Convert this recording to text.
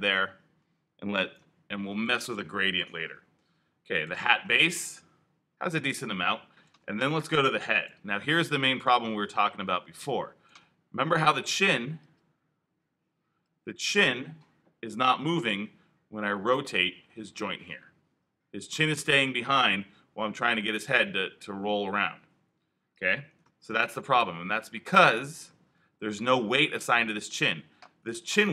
there and we'll mess with a gradient later. Okay, the hat base has a decent amount. And then let's go to the head. Now here's the main problem we were talking about before. Remember how the chin is not moving when I rotate his joint here. His chin is staying behind while I'm trying to get his head to roll around. Okay, so that's the problem, and that's because there's no weight assigned to this chin. This chin